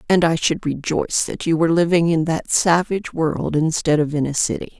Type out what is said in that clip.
and I should rejoice that you were living in that savage world instead of in a city.